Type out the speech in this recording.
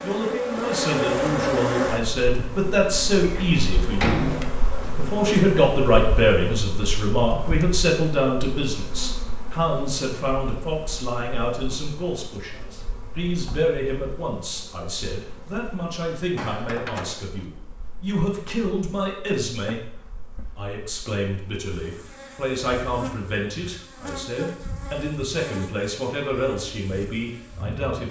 You're looking nicer than usual, I said, but that's so easy for you. Before she had got the right bearings of this remark, we had settled down to business. Hans had found a fox lying out in some gorse bushes. Please bury him at once, I said. That much I think I may ask of you. You have killed my Esme, I exclaimed bitterly. Place, I can't prevent it, I said, and in the second place, whatever else she may be, I doubt if